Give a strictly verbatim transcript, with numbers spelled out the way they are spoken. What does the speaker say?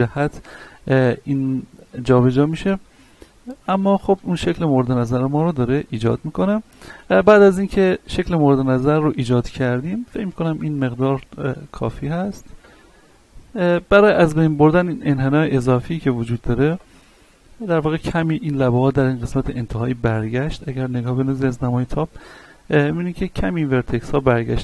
جهت این جابجا میشه، اما خب اون شکل مورد نظر ما رو داره ایجاد میکنه. بعد از اینکه شکل مورد نظر رو ایجاد کردیم فکر میکنم این مقدار کافی هست. برای از بین بردن این انحنای اضافی که وجود داره، در واقع کمی این لبه ها در این قسمت انتهایی برگشت. اگر نگاه بندازید از نمای تاپ میبینید که کمی ورتکس ها برگشت